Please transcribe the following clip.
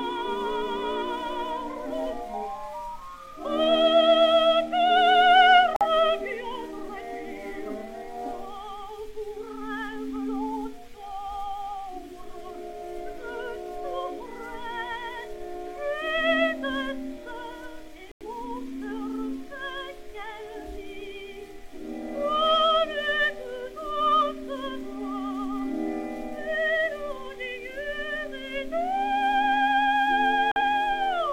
(no speech)